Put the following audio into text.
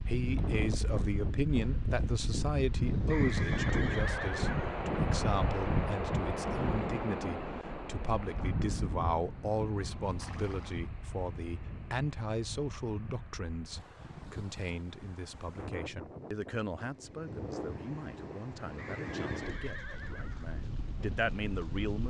He is of the opinion that the society owes it to justice, to example, and to its own dignity to publicly disavow all responsibility for the anti-social doctrines contained in this publication. The Colonel had spoken as though he might at one time have had a chance to get the right man. Did that mean the real